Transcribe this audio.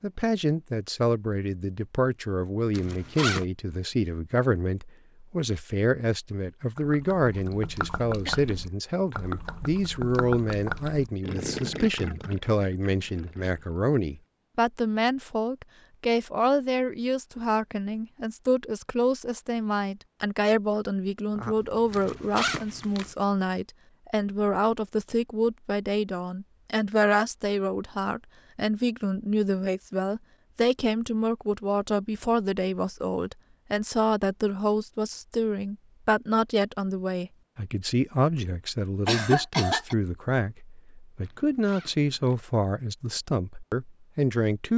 The pageant that celebrated the departure of William McKinley to the seat of government was a fair estimate of the regard in which his fellow citizens held him. These rural men eyed me with suspicion until I mentioned macaroni. But the menfolk gave all their ears to hearkening, and stood as close as they might, and Geirbald and Wiglund rode over rough and smooth all night, and were out of the thick wood by day dawn. And whereas they rode hard, and Wiglund knew the ways well, they came to Mirkwood Water before the day was old, and saw that the host was stirring, but not yet on the way. I could see objects at a little distance through the crack, but could not see so far as the stump, and drank 2